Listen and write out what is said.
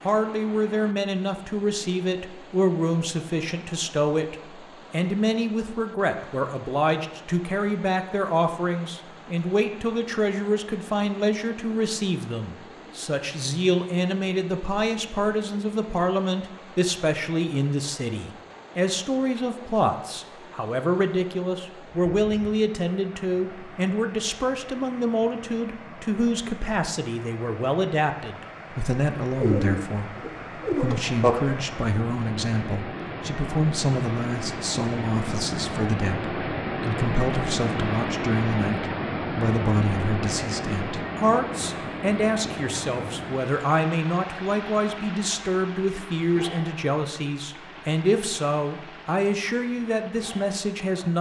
Hardly were there men enough to receive it, or room sufficient to stow it, and many with regret were obliged to carry back their offerings, and wait till the treasurers could find leisure to receive them. Such zeal animated the pious partisans of the Parliament, especially in the city, as stories of plots, however ridiculous, were willingly attended to, and were dispersed among the multitude to whose capacity they were well adapted. With Annette alone, therefore, whom she encouraged by her own example, she performed some of the last solemn offices for the dead, and compelled herself to watch during the night by the body of her deceased aunt. Hearts, and ask yourselves whether I may not likewise be disturbed with fears and jealousies, and if so, I assure you that this message has